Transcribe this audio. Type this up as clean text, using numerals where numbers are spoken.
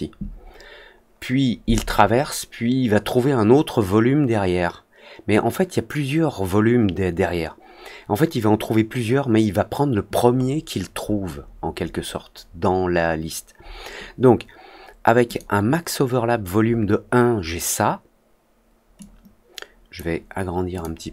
Puis il traverse, puis il va trouver un autre volume derrière. Mais en fait, il y a plusieurs volumes derrière. En fait, il va en trouver plusieurs, mais il va prendre le premier qu'il trouve, en quelque sorte, dans la liste. Donc, avec un max overlap volume de 1, j'ai ça. Je vais agrandir un petit